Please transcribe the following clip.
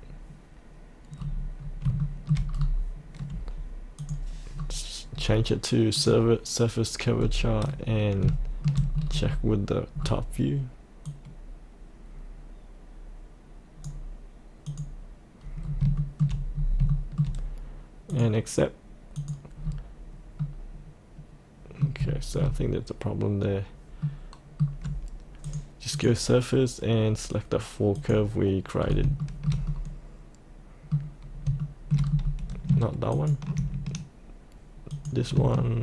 change it to surface curvature and check with the top view. And accept. Okay, so I think there's a problem there. Just go surface and select the full curve we created. Not that one. This one.